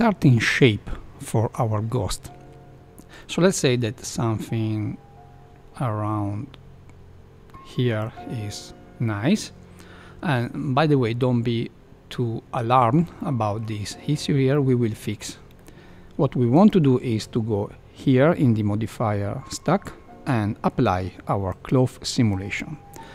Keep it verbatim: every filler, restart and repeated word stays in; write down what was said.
starting shape for our ghost. So let's say that something around here is nice, and by the way, don't be too alarmed about this issue here. We will fix. What we want to do is to go here in the modifier stack and apply our cloth simulation.